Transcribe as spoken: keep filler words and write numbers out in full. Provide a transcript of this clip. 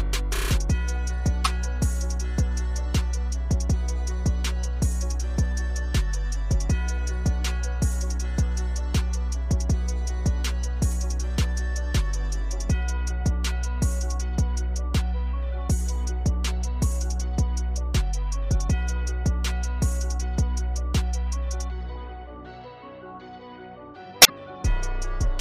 (no speech)